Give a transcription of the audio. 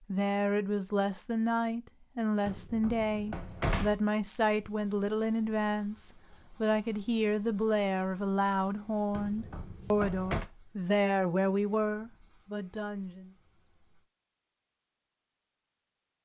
There it was less than night and less than day, that my sight went little in advance, but I could hear the blare of a loud horn. Corridor, there where we were, but dungeon.